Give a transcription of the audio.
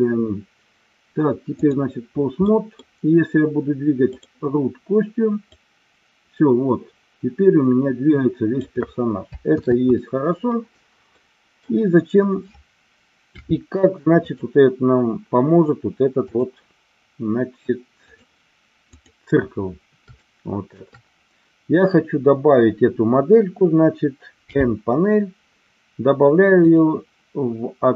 Так, теперь, значит, Pause Mode. И если я буду двигать root костью, все, вот. Теперь у меня двигается весь персонаж. Это и есть хорошо. И зачем и как, значит, вот это нам поможет вот этот вот, значит, циркл. Вот это. Я хочу добавить эту модельку, значит, N-панель. Добавляю ее в